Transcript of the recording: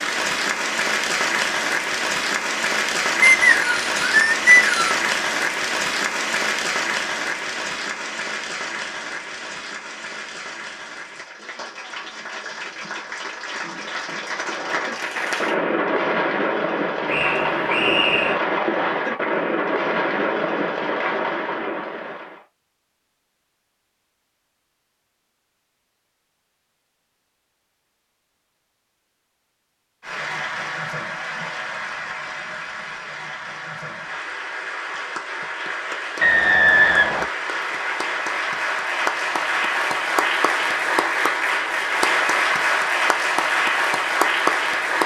(no speech)